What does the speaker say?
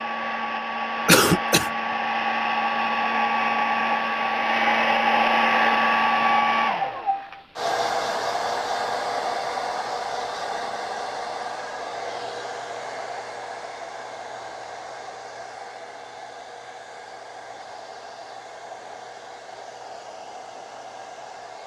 (no speech)